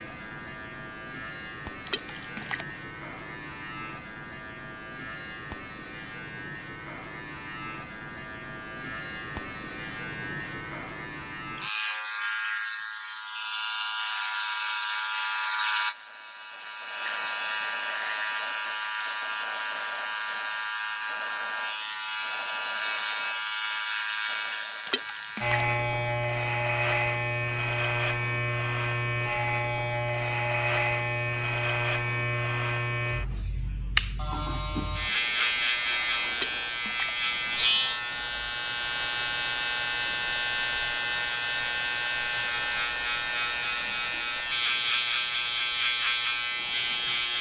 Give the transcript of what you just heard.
(no speech)